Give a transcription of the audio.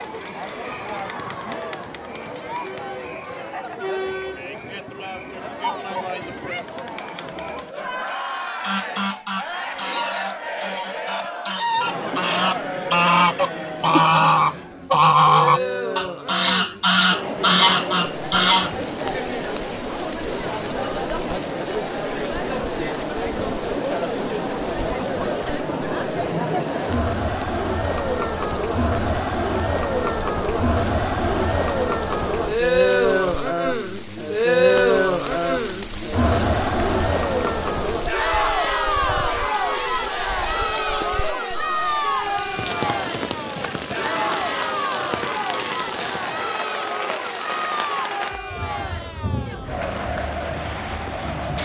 (no speech)